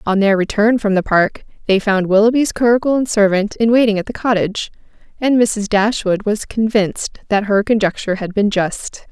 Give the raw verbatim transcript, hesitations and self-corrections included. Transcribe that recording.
On their return from the park, they found Willoughby's curricle and servant in waiting at the cottage, and Missus Dashwood was convinced that her conjecture had been just.